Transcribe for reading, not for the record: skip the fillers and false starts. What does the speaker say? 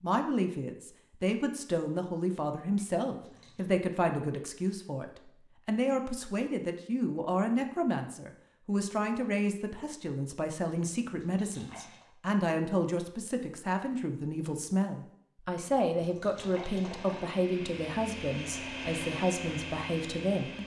My belief is they would stone the Holy Father himself if they could find a good excuse for it, and they are persuaded that you are a necromancer who is trying to raise the pestilence by selling secret medicines, and I am told your specifics have in truth an evil smell. I say they have got to repent of behaving to their husbands as their husbands behave to them.